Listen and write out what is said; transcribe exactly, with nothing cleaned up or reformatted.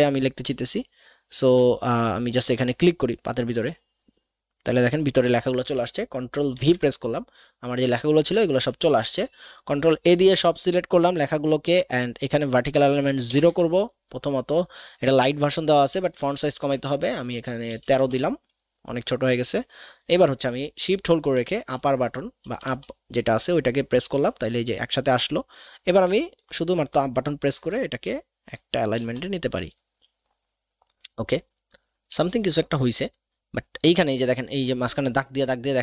আমি লিখতে চাইতেছি সো আমি জাস্ট এখানে ক্লিক করি পাতের ভিতরে তাহলে দেখেন ভিতরে লেখাগুলো চলে আসছে কন্ট্রোল ভি প্রেস করলাম আমার যে লেখাগুলো ছিল এগুলো সব চলে আসছে কন্ট্রোল এ দিয়ে সব সিলেক্ট করলাম লেখাগুলোকে এন্ড এখানে ভার্টিক্যাল অ্যালাইনমেন্ট জিরো করব প্রথমত এটা লাইট ভার্সন দেওয়া আছে বাট ফন্ট সাইজ কমাইতে হবে আমি এখানে তেরো দিলাম অনেক ছোট হয়ে গেছে এবার হচ্ছে আমি শিফট হোল্ড করে রেখে আপার বাটন বা আপ যেটা আছে ওইটাকে প্রেস করলাম তাইলে এই যে একসাথে আসলো এবার আমি শুধুমাত্র আপ বাটন প্রেস করে এটাকে একটা অ্যালাইনমেন্টে নিতে পারি ওকে সামথিং কিছু একটা হইছে বাট এইখানে এই যে দেখেন এই যে মাঝখানে দাগ দিয়ে দাগ দিয়ে